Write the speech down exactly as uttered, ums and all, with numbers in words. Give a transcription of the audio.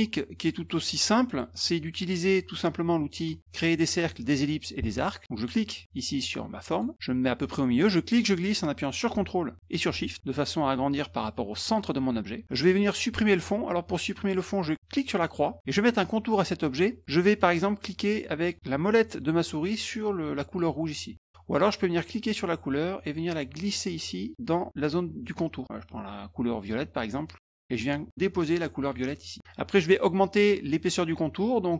qui est tout aussi simple, c'est d'utiliser tout simplement l'outil créer des cercles, des ellipses et des arcs. Donc je clique ici sur ma forme, je me mets à peu près au milieu, je clique, je glisse en appuyant sur contrôle et sur shift de façon à agrandir par rapport au centre de mon objet. Je vais venir supprimer le fond. Alors pour supprimer le fond, je clique sur la croix et je vais mettre un contour à cet objet. Je vais par exemple cliquer avec la molette de ma souris sur le, la couleur rouge ici. Ou alors je peux venir cliquer sur la couleur et venir la glisser ici dans la zone du contour. Je prends la couleur violette par exemple et je viens déposer la couleur violette ici. Après je vais augmenter l'épaisseur du contour, donc